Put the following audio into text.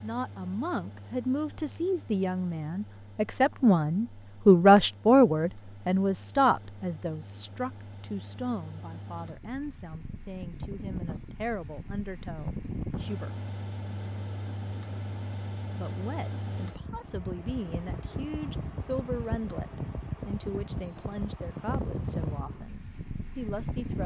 Not a monk had moved to seize the young man, except one, who rushed forward and was stopped as though struck to stone by Father Anselm's saying to him in a terrible undertone, "Hubert." But what could possibly be in that huge silver rundlet into which they plunged their goblets so often? The lusty throat